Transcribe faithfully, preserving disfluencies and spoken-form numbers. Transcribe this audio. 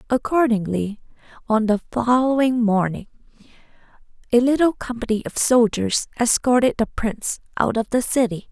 Accordingly, on the following morning, a little company of soldiers escorted the prince out of the city.